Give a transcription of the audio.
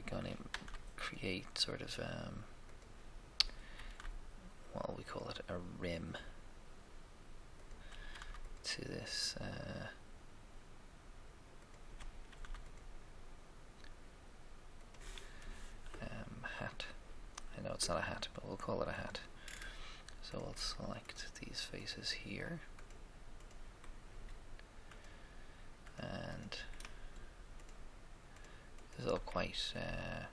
going to create sort of what will we call it, a rim to this hat. I know it's not a hat, but we'll call it a hat. So we'll select these faces here, and this is all quite